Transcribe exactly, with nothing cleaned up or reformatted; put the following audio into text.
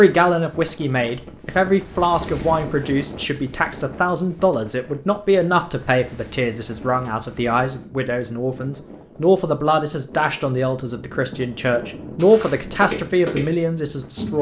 every gallon of whiskey made, if every flask of wine produced should be taxed a thousand dollars, it would not be enough to pay for the tears it has wrung out of the eyes of widows and orphans, nor for the blood it has dashed on the altars of the Christian church, nor for the catastrophe of the millions it has destroyed